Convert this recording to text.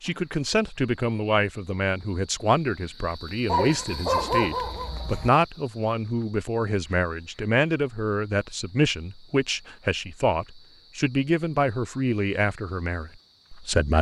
She could consent to become the wife of the man who had squandered his property and wasted his estate, but not of one who before his marriage demanded of her that submission which, as she thought, should be given by her freely after her marriage. Said